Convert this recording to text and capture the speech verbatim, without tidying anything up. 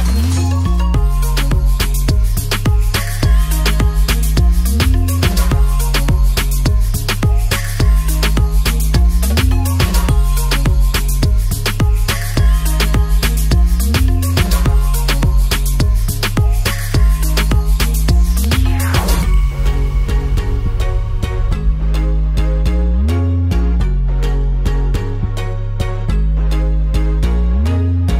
(no speech)